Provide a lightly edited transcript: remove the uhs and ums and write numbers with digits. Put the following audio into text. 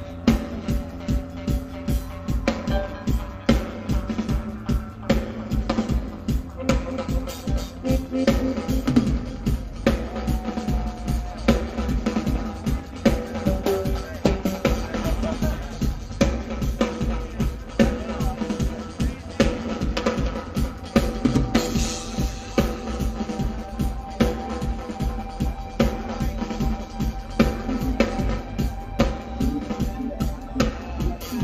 (no speech)